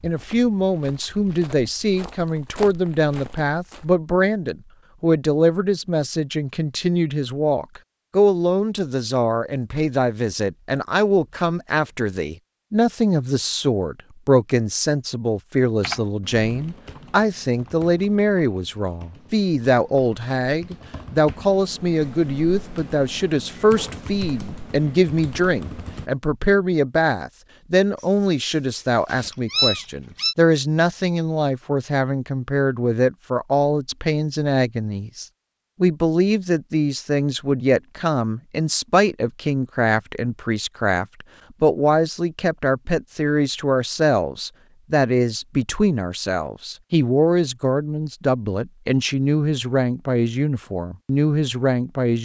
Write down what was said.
In a few moments, whom did they see coming toward them down the path but Brandon, who had delivered his message and continued his walk. "Go alone to the Tsar and pay thy visit, and I will come after thee." "Nothing of the sort," broke in sensible, fearless little Jane. "I think the Lady Mary was wrong. Fie, thou old hag! Thou callest me a good youth, but thou shouldest first feed and give me drink, and prepare me a bath. Then only shouldest thou ask me questions. There is nothing in life worth having compared with it for all its pains and agonies." We believed that these things would yet come, in spite of kingcraft and priestcraft, but wisely kept our pet theories to ourselves, that is, between ourselves. He wore his guardman's doublet, and she knew his rank by his uniform.